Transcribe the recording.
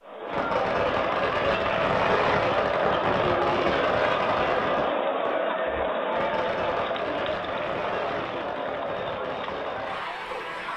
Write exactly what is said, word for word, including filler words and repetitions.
(no speech)